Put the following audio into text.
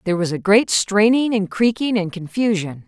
There was a great straining and creaking and confusion.